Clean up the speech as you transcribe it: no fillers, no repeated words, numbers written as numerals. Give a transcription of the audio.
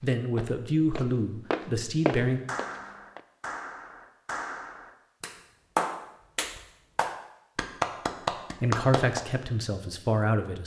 Then with a view halloo, the steed bearing and Carfax kept himself as far out of it as